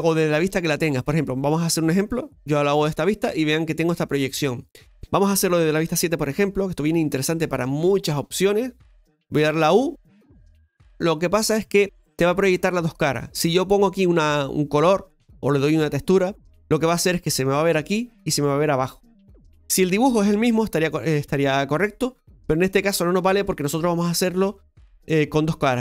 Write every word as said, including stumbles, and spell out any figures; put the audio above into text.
o de la vista que la tengas. Por ejemplo, vamos a hacer un ejemplo. Yo lo hago de esta vista y vean que tengo esta proyección. Vamos a hacerlo de la vista siete, por ejemplo. Esto viene interesante para muchas opciones. Voy a dar la U. Lo que pasa es que te va a proyectar las dos caras. Si yo pongo aquí una, un color o le doy una textura, lo que va a hacer es que se me va a ver aquí y se me va a ver abajo. Si el dibujo es el mismo, estaría, eh, estaría correcto. Pero en este caso no nos vale porque nosotros vamos a hacerlo eh, con dos caras.